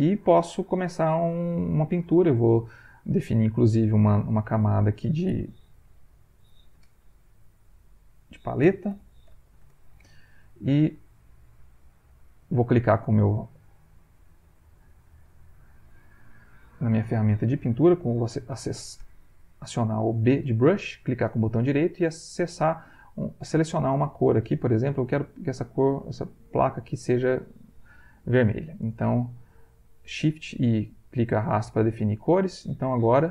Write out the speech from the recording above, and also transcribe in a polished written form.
e posso começar uma pintura. Eu vou definir inclusive uma camada aqui de paleta e vou clicar na minha ferramenta de pintura, vou acionar o B de brush, clicar com o botão direito e selecionar uma cor aqui. Por exemplo, eu quero que essa placa aqui seja vermelha. Então, Shift e clica arrasto para definir cores. Então agora